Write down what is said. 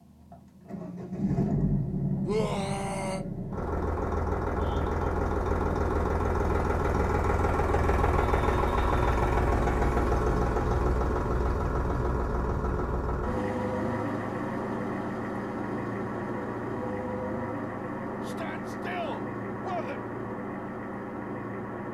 Stand still!